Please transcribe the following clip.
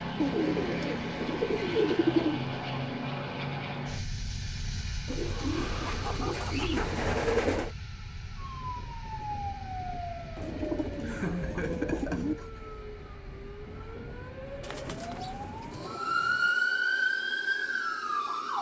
(no speech)